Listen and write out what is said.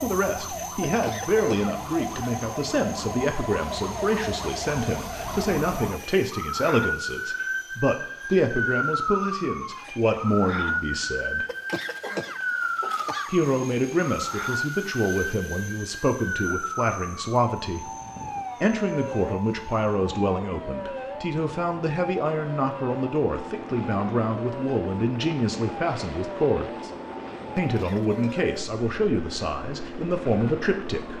For the rest, he had barely enough Greek to make out the sense of the epigram so graciously sent him, to say nothing of tasting its elegances. But the epigram was Politian's. What more need be said? Pierrot made a grimace which was habitual with him when he was spoken to with flattering suavity. Entering the court on which Pierrot's dwelling opened, Tito found the heavy iron knocker on the door thickly bound round with wool and ingeniously fastened with cords. Painted on a wooden case, I will show you the size, in the form of a triptych,